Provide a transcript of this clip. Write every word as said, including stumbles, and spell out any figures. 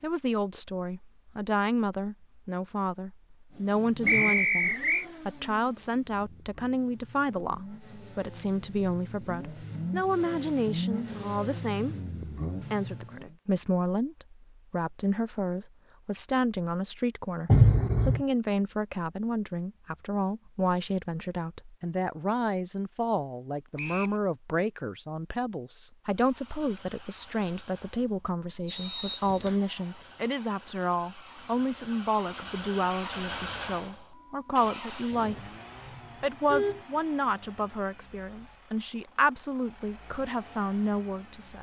It was the old story. A dying mother, no father, no one to do anything, a child sent out to cunningly defy the law, but it seemed to be only for bread. No imagination, all the same, answered the critic. Miss Moreland, wrapped in her furs, was standing on a street corner, looking in vain for a cab and wondering, after all, why she had ventured out. And that rise and fall, like the murmur of breakers on pebbles. I don't suppose that it was strange that the table conversation was all omniscient. It is, after all, only symbolic of the duality of the soul, or call it what you like. It was one notch above her experience, and she absolutely could have found no word to say.